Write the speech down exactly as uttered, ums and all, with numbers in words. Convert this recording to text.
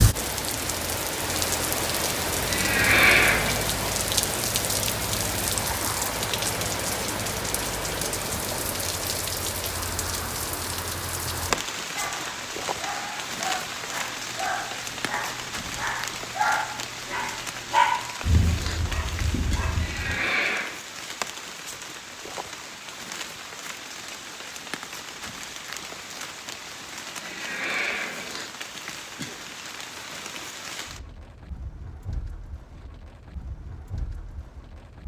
(no speech)